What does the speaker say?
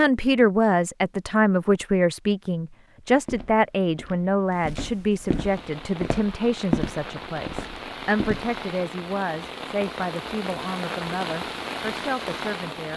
Peter was, at the time of which we are speaking, just at that age when no lad should be subjected to the temptations of such a place. Unprotected as he was, save by the feeble arm of the mother, herself a servant there,